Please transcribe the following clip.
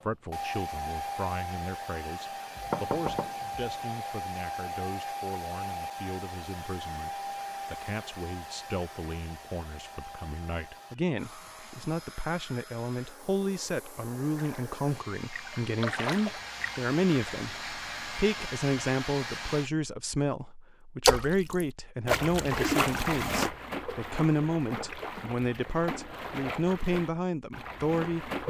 Fretful children were crying in their cradles. The horse destined for the knacker dozed forlorn in the field of his imprisonment. The cats waited stealthily in corners for the coming night. Again, is not the passionate element wholly set on ruling and conquering and getting fame? There are many of them. Take as an example the pleasures of smell, which are very great and have no antecedent pains. They come in a moment, and when they depart, leave no pain behind them. Authority,